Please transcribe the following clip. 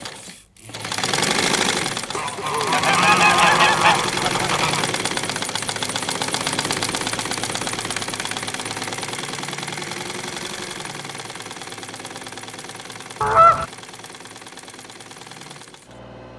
(no speech)